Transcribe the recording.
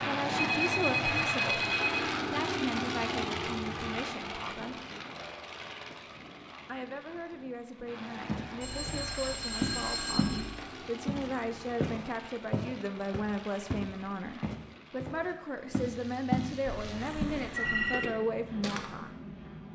But I should do so if possible. Dash handy by her with permission, papa. I have ever heard of you as a brave knight, and if this misfortune has fallen upon me, it would sooner that I should have been captured by you than by one of less fame and honor." With muttered curses the men bent to their oars, and every minute took them further away from Walcott.